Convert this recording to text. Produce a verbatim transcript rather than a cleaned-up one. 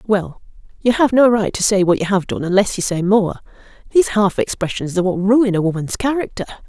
Well, you have no right to say what you have done unless you say more. These half expressions are what ruin a woman's character.